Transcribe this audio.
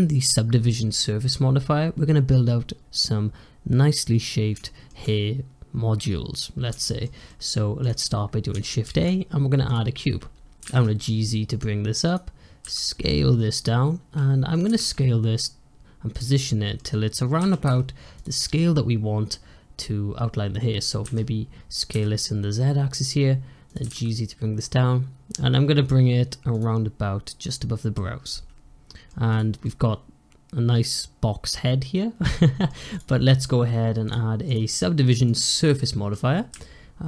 the subdivision surface modifier, we're going to build out some nicely shaped hair modules, let's say. So let's start by doing Shift A, and we're going to add a cube. I'm going to GZ to bring this up, scale this down, and I'm going to scale this and position it till it's around about the scale that we want to outline the hair. So maybe scale this in the Z axis here, then GZ to bring this down, and I'm going to bring it around about just above the brows. And we've got a nice box head here, but let's go ahead and add a subdivision surface modifier.